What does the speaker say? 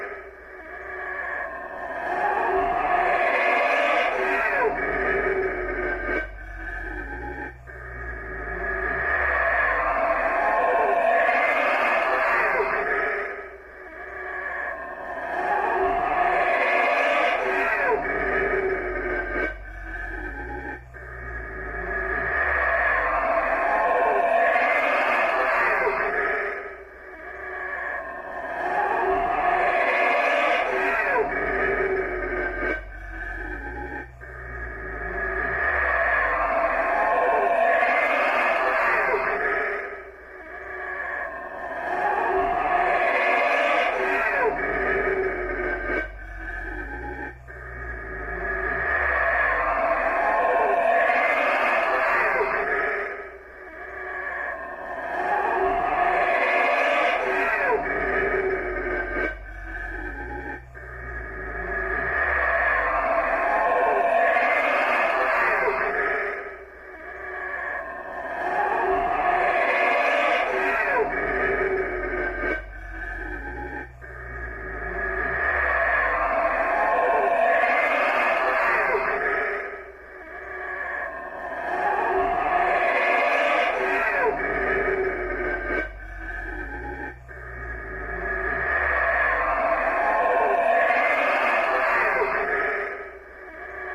(no speech)